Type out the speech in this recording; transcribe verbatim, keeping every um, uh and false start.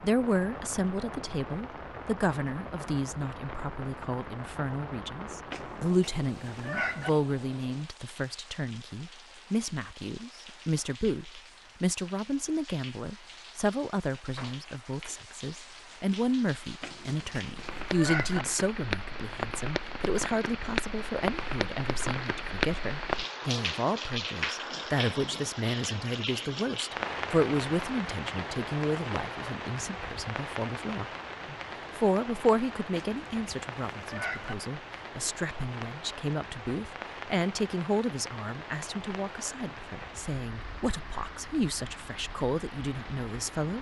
There were assembled at the table the governor of these not improperly called infernal regions, the lieutenant governor, vulgarly named the first turnkey, Miss Matthews, Mister Booth, Mister Robinson the gambler, several other prisoners of both sexes, and one Murphy, an attorney. He was indeed so remarkably handsome that it was hardly possible for any who had ever seen her to forget her. Nay, of all perjures, that of which this man is indicted is the worst, for it was with an intention of taking away the life of an innocent person by form of law. For, before he could make any answer to Robinson's proposal, a strapping wench came up to Booth, and, taking hold of his arm, asked him to walk aside with her, saying, "What a pox, are you such a fresh coal that you do not know this fellow?